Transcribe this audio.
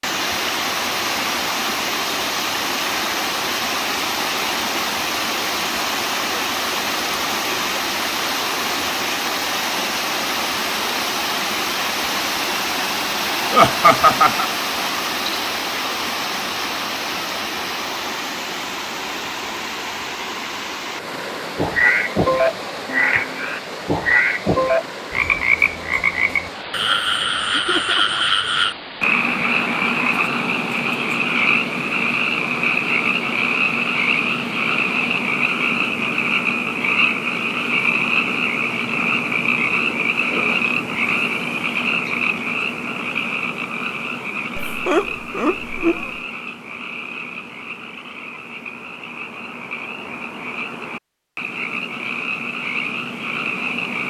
(no speech)